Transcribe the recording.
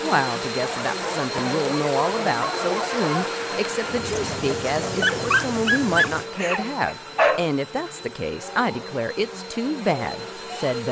Wow, to guess about something we'll know all about so soon, except that you speak as if it was someone we might not care to have. And if that's the case, I declare it's too bad, said Beth.